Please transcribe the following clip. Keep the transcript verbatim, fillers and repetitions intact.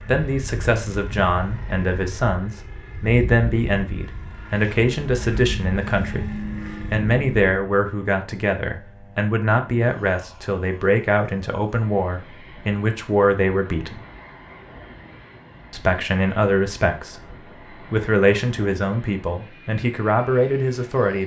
Then these successes of John, and of his sons, made them be envied, and occasioned a sedition in the country; and many there were who got together, and would not be at rest till they brake out into open war, in which war they were beaten. Inspection in other respects. With relation to his own people, and he corroborated his authority